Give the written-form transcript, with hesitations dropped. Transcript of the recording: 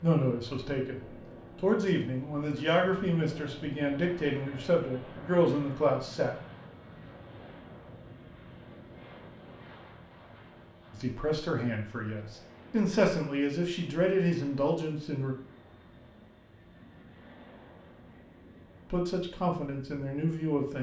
No notice was taken. Towards evening, when the geography mistress began dictating her subject, the girls in the class sat. He pressed her hand for yes, incessantly, as if she dreaded his indulgence in put such confidence in their new view of things.